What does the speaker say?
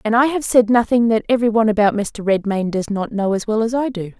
And I have said nothing that everyone about Mr. Redmayne does not know as well as I do.